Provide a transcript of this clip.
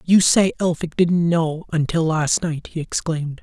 "You say Elphick didn't know until last night," he exclaimed.